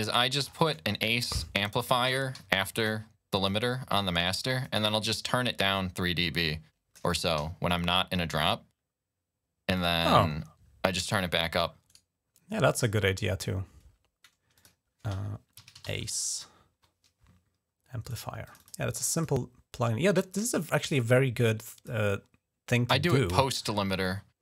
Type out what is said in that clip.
is I just put an Ace amplifier after the limiter on the master, and then I'll just turn it down 3 dB or so when I'm not in a drop. And then I just turn it back up. Yeah, that's a good idea too. Ace amplifier. Yeah, that's a simple plugin. Yeah, this is actually a very good thing to do. I do it post limiter.